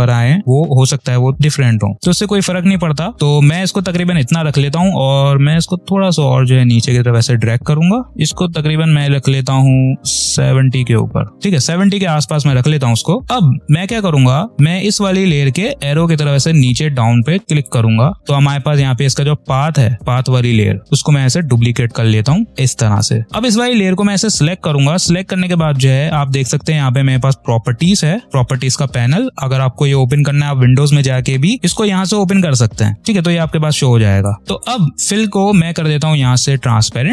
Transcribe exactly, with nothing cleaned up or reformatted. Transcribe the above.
आए वो हो सकता है वो डिफरेंट हो, तो उससे कोई फर्क नहीं पड़ता। तो मैं इसको तकरीबन इतना रख लेता हूँ और मैं इसको थोड़ा सा और जो है नीचे की तरफ ऐसे ड्रैग करूंगा। इसको तकरीबन मैं रख लेता हूँ सेवेंटी के ऊपर, ठीक है, सेवेंटी के आसपास मैं रख लेता हूँ उसको। अब मैं क्या करूंगा, मैं इस वाली लेयर के एरो की तरफ ऐसे नीचे डाउन पे क्लिक करूंगा तो हमारे पास यहाँ पे इसका जो पाथ है, पाथ वाली लेयर, उसको मैं ऐसे डुप्लीकेट कर लेता हूँ इस तरह से। अब इस वाली लेयर को मैं ऐसे सिलेक्ट करूंगा। सिलेक्ट करने के बाद जो है आप देख सकते हैं यहाँ पे मेरे पास प्रॉपर्टीज है, प्रॉपर्टीज का पैनल। अगर आपको ये ओपन करना है आप विंडोज में जाके भी इसको यहाँ से ओपन कर सकते हैं, ठीक है, तो ये आपके पास शो हो जाएगा। तो अब फिल को मैं कर देता हूँ यहाँ से ट्रांसपेरेंट।